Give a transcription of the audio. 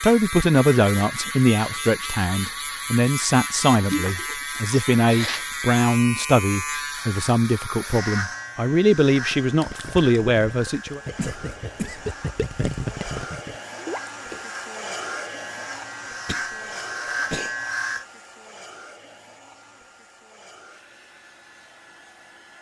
Toby put another donut in the outstretched hand and then sat silently, as if in a brown study over some difficult problem. I really believe she was not fully aware of her situation.